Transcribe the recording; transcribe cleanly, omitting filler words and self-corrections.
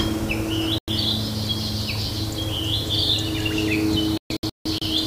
(no speech)